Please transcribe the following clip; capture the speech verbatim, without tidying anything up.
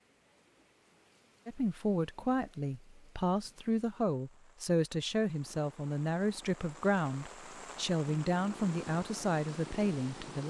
Stepping forward quietly, passed through the hole so as to show himself on the narrow strip of ground, shelving down from the outer side of the paling to the